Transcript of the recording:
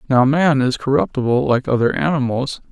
Now man is corruptible like other animals,